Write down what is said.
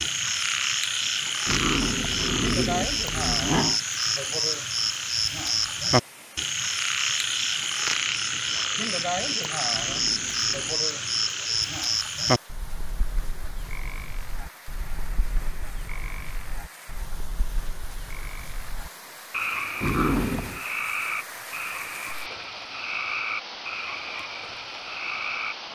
(no speech)